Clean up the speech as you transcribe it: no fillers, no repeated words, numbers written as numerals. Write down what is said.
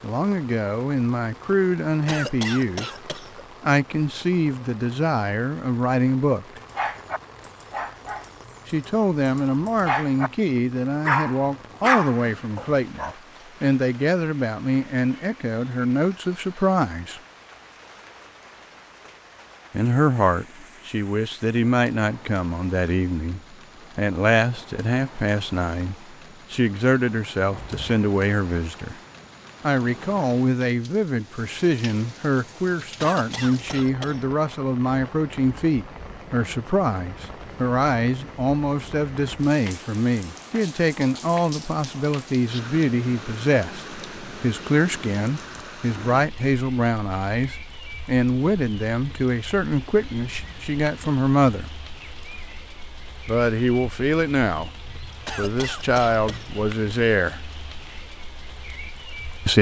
Long ago, in my crude, unhappy youth, I conceived the desire of writing a book. She told them in a marveling key that I had walked all the way from Clayton, and they gathered about me and echoed her notes of surprise. In her heart, she wished that he might not come on that evening. At last, at 9:30, she exerted herself to send away her visitor. I recall with a vivid precision her queer start when she heard the rustle of my approaching feet, her surprise, her eyes almost of dismay for me. He had taken all the possibilities of beauty he possessed, his clear skin, his bright hazel brown eyes, and wedded them to a certain quickness she got from her mother. But he will feel it now, for this child was his heir.